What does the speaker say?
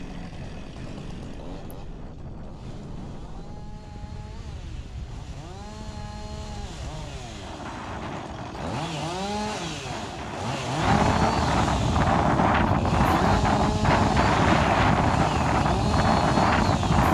(no speech)